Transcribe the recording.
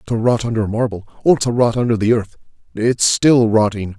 to rot under marble or to rot under the earth. It's still rotting.